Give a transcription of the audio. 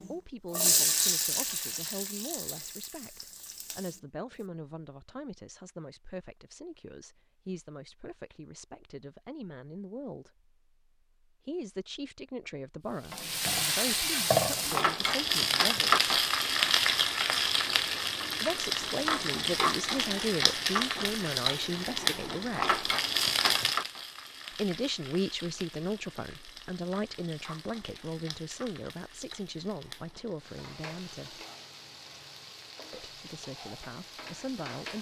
All people who hold sinister offices are held in more or less respect, and as the Belfryman of Vondervotteimittis has the most perfect of sinecures, he is the most perfectly respected of any man in the world. He is the chief dignitary of the borough, and very pleased to cut through the sentiment of others. This explains me that it was his idea that G. and I should investigate the wreck. In addition, we each received an ultraphone, and a light inertron blanket rolled into a cylinder about 6 inches long by 2 or 3 in diameter. For the circular path, a sundial, and